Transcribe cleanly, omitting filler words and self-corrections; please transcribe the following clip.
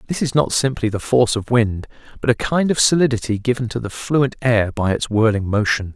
This is not simply the force of wind, but a kind of solidity given to the fluent air by its whirling motion.